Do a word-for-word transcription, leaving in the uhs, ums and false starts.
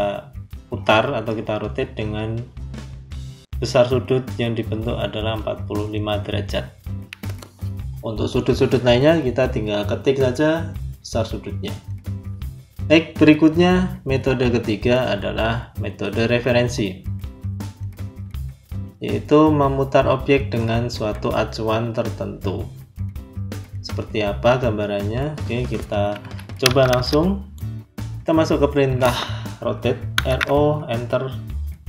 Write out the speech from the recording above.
putar atau kita rotate dengan besar sudut yang dibentuk adalah empat puluh lima derajat. Untuk sudut-sudut lainnya kita tinggal ketik saja besar sudutnya. Baik, berikutnya metode ketiga adalah metode referensi, yaitu memutar objek dengan suatu acuan tertentu. Seperti apa gambarannya? Oke, kita coba langsung. Kita masuk ke perintah rotate, R O, enter,